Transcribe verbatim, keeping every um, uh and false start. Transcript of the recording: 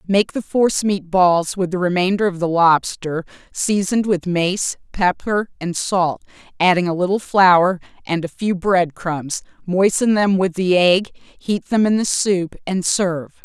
Make the forcemeat balls with the remainder of the lobster, seasoned with mace, pepper, and salt, adding a little flour and a few breadcrumbs. Moisten them with the egg, heat them in the soup, and serve.